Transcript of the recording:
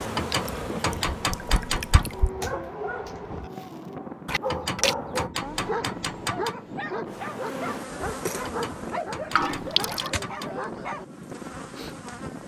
(no speech)